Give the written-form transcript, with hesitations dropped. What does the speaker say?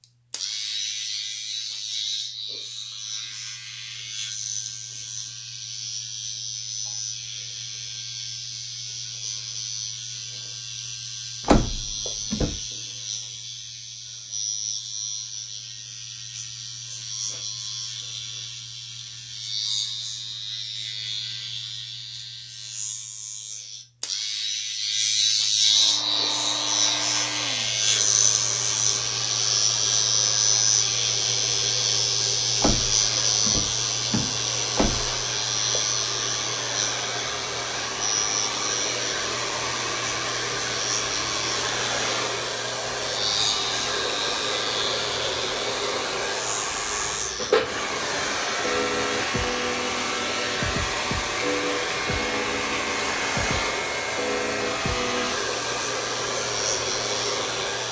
(no speech)